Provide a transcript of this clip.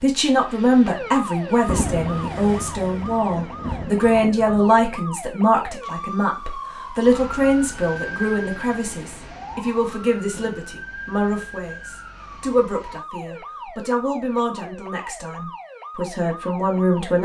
Did she not remember every weather stain on the old stone wall, the grey and yellow lichens that marked it like a map, the little crane spill that grew in the crevices? If you will forgive this liberty, my rough ways. Too abrupt, I fear, but I will be more gentle next time, was heard from one room to another.